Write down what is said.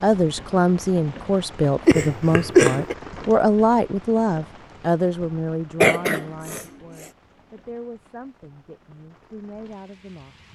Others, clumsy and coarse-built for the most part, were alight with love. Others were merely drawing lines of words. But there was something, Dick knew, to be made out of them all.